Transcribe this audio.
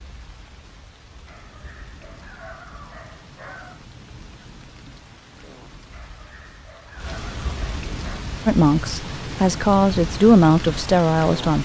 Monks has caused its due amount of sterile astonishment.